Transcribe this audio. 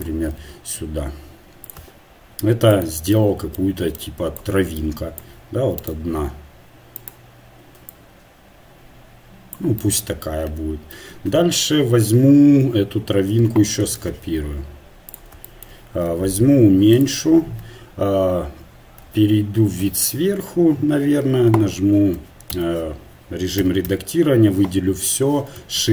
например, сюда. Это сделал какую-то типа травинка. Да, вот одна. Ну, пусть такая будет. Дальше возьму эту травинку, еще скопирую. Возьму, уменьшу. Перейду в вид сверху, наверное. Нажму режим редактирования. Выделю все.